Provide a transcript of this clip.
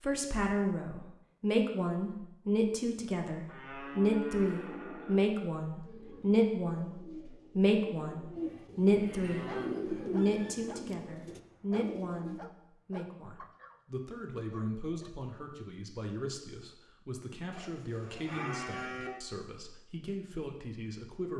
First pattern row. Make 1, knit 2 together, knit 3, make 1, knit 1, make 1, knit 3, knit 2 together, knit 1, make 1. The third labor imposed upon Hercules by Eurystheus was the capture of the Arcadian stag. Service. He gave Philoctetes a quiver